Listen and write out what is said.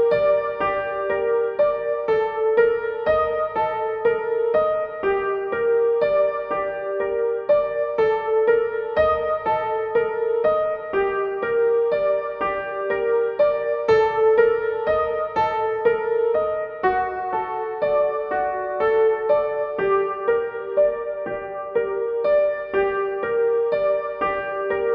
(no speech)